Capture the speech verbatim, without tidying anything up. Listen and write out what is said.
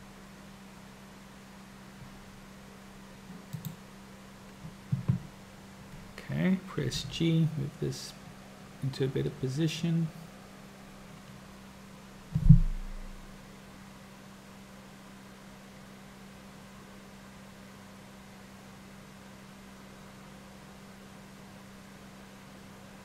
Okay, press G, move this into a better position.